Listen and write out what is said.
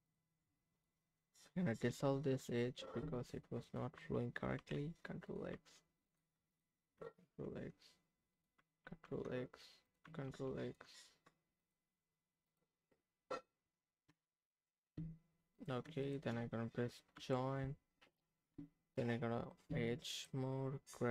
I'm gonna dissolve this edge because it was not flowing correctly. Control X, Control X, Control X, Control X. Okay, then I'm gonna press join. Then I'm gonna edge mode,